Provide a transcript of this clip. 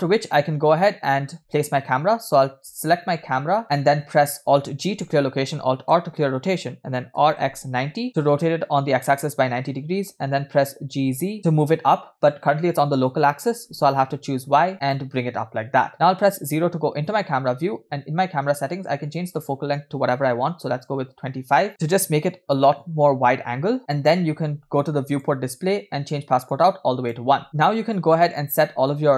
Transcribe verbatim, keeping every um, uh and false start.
to which I can go ahead and place my camera. So I'll select my camera and then press Alt G to clear location, Alt R to clear rotation, and then R X ninety to rotate it on the x-axis by ninety degrees, and then press G Z to move it up, but currently it's on the local axis, so I'll have to choose Y and bring it up like that. Now I'll press zero to go into my camera view, and in my camera settings I can change the focal length to whatever I want. So let's go with twenty-five to just make it a lot more wide angle, and then you can go to the viewport display and change passport out all the way to one. Now you can go ahead and set all of your